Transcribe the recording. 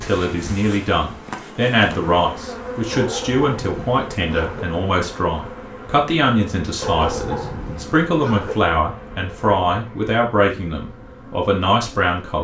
till it is nearly done. Then add the rice, which should stew until quite tender and almost dry. Cut the onions into slices, sprinkle them with flour and fry, without breaking them, of a nice brown colour.